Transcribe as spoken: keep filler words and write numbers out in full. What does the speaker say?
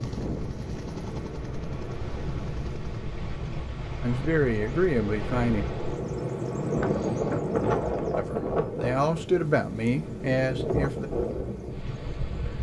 I'm very agreeably finding. They all stood about me as if